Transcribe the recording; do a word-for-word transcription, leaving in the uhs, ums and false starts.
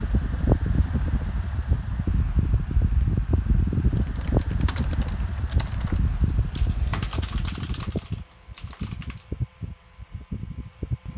(no speech)